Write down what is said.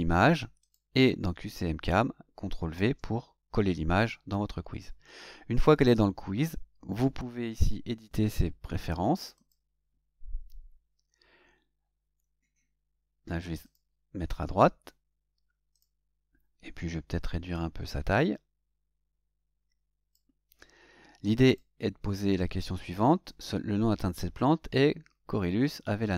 l'image et dans QCM-Cam, CTRL-V pour coller l'image dans votre quiz. Une fois qu'elle est dans le quiz, vous pouvez ici éditer ses préférences. Là, je vais mettre à droite. Et puis, je vais peut-être réduire un peu sa taille. L'idée est de poser la question suivante. Le nom atteint de cette plante est Corylus avellana.